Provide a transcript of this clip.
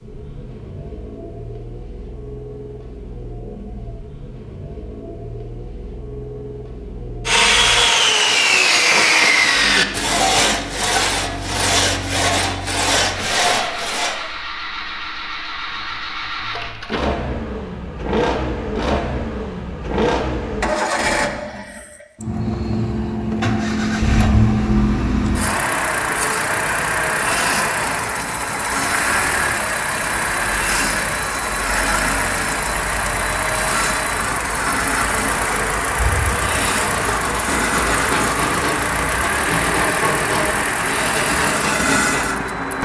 (no speech)